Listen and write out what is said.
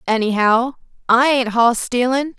Anyhow, I ain't hoss stealin'.